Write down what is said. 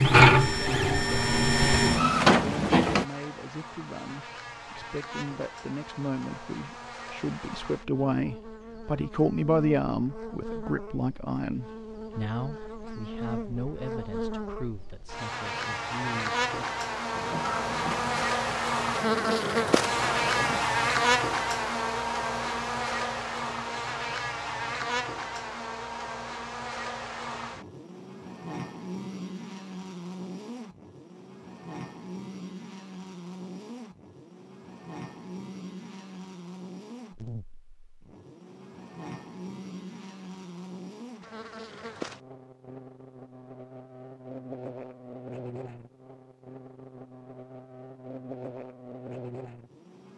as if to run, expecting that the next moment we should be swept away, but he caught me by the arm with a grip like iron. Now, we have no evidence to prove that Snuffles is really sick.